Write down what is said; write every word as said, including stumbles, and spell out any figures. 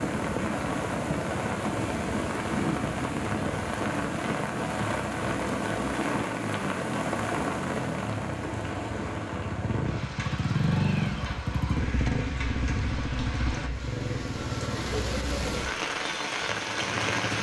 (no speech)